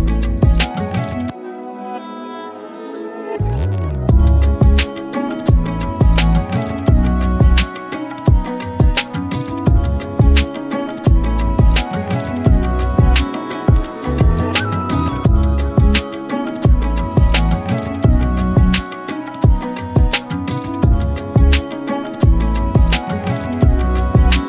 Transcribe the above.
(no speech)